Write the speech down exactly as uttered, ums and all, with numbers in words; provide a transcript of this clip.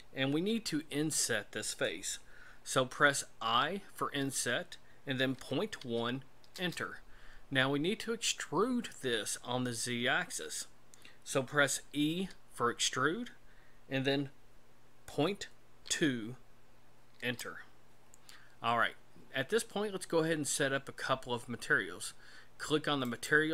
and we need to inset this face. So press I for inset and then zero point one, enter. Now we need to extrude this on the Z-axis. So press E for extrude and then zero point two, enter. Alright, at this point let's go ahead and set up a couple of materials. Click on the material